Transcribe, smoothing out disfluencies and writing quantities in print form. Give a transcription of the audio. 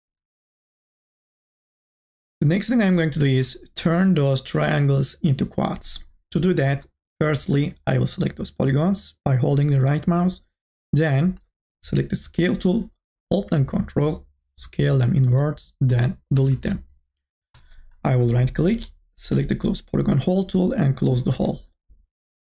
The next thing I'm going to do is turn those triangles into quads. To do that, firstly, I will select those polygons by holding the right mouse, then select the scale tool, Alt and Control, scale them inwards, then delete them. I will right click, select the close polygon hole tool and close the hole.